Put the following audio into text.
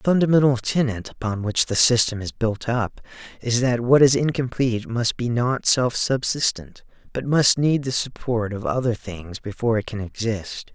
fundamental tenet upon which the system is built up is that what is incomplete must be not self-subsistent, but must need the support of other things before it can exist.